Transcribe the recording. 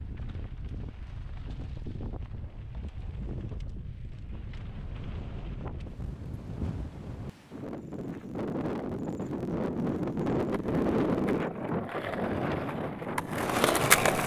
(no speech)